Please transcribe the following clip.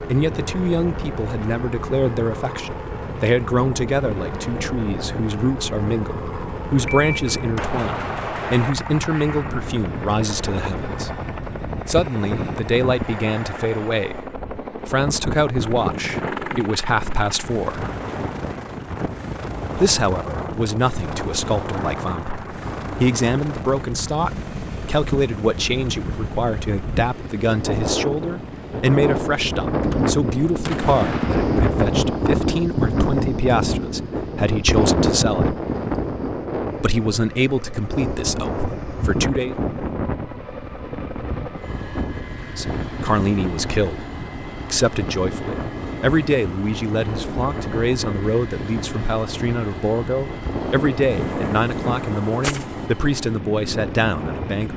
and yet the two young people had never declared their affection. They had grown together like two trees whose roots are mingled, whose branches intertwine, and whose intermingled perfume rises to the heavens. Suddenly, the daylight began to fade away. Franz took out his watch. It was 4:30. This, however, was nothing to a sculptor like Wagner. He examined the broken stock, calculated what change it would require to adapt the gun to his shoulder, and made a fresh stock, so beautifully carved that it would have fetched 15 or 20 piastres had he chosen to sell it. But he was unable to complete this oath. For 2 days, Carlini was killed, accepted joyfully. Every day Luigi led his flock to graze on the road that leads from Palestrina to Borgo. Every day, at 9 o'clock in the morning, the priest and the boy sat down at a bank